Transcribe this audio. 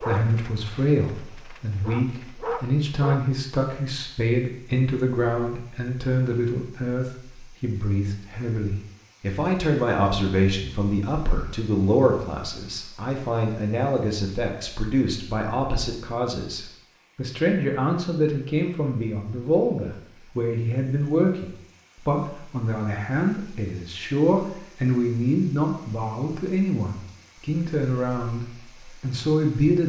The hand was frail and weak, and each time he stuck his spade into the ground and turned a little earth, he breathed heavily. If I turn my observation from the upper to the lower classes, I find analogous effects produced by opposite causes. The stranger answered that he came from beyond the Volga, where he had been working. But, on the other hand, it is sure, and we need not bow to anyone. King turned around and saw a bearded